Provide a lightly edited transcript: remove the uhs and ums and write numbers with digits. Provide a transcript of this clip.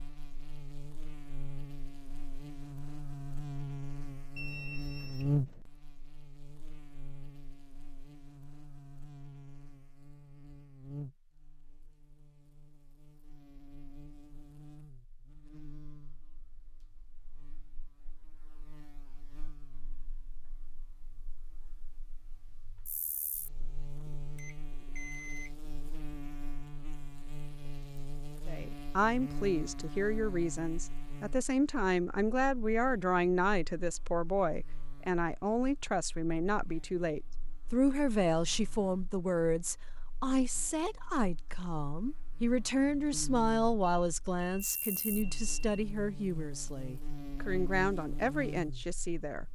I'm pleased to hear your reasons. At the same time, I'm glad we are drawing nigh to this poor boy, and I only trust we may not be too late. Through her veil she formed the words, "I said I'd come." He returned her smile while his glance continued to study her humorously. Covering ground on every inch you see there.